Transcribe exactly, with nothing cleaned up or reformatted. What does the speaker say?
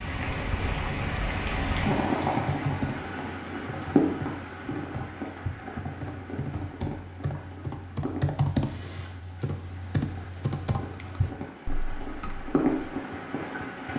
(no speech)